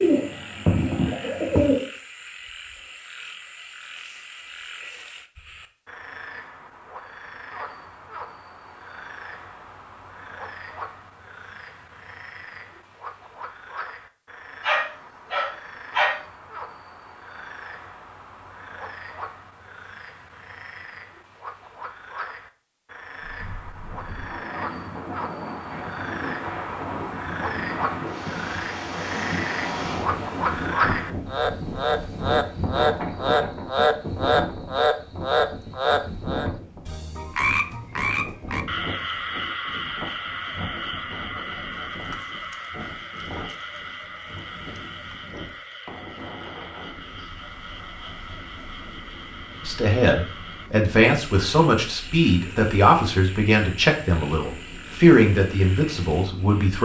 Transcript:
Ahead advanced with so much speed that the officers began to check them a little, fearing that the Invincibles would be thrown